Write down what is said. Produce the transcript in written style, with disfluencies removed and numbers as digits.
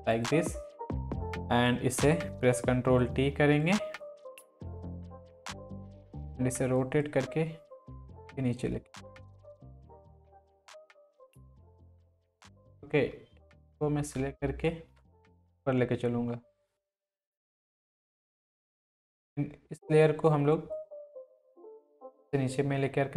Like this and इसे press Ctrl T करेंगे and इसे रोटेट करके नीचे लेके ओके तो मैं सिलेक्ट करके ऊपर लेके चलूँगा। इस लेयर को हम लोग नीचे में लेकर